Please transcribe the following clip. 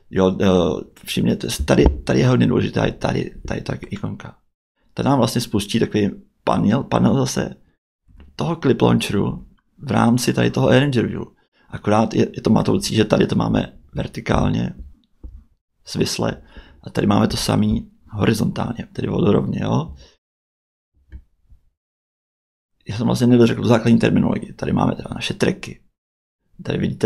Jo, všimněte, tady je hodně důležitá, tady ta ikonka. Ta nám vlastně spustí takový panel zase toho clip launcheru v rámci tady toho Arranger View. Akorát je to matoucí, že tady to máme vertikálně, svisle, a tady máme to samý horizontálně, tedy vodorovně, jo. Já jsem vlastně nedořekl základní terminologii. Tady máme teda naše tracky. Tady vidíte